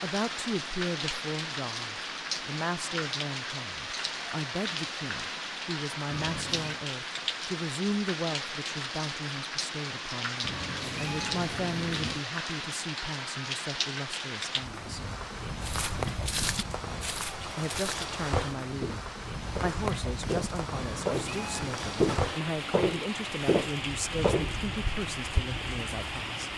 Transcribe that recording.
About to appear before God, the master of mankind, I begged the king, who was my master on earth, to resume the wealth which his bounty has bestowed upon me, and which my family would be happy to see pass into such illustrious hands. I have just returned from my leave. My horses, just unharnessed, are still smoking, and I have created interest enough to induce scarcely 20 persons to lift me as I pass.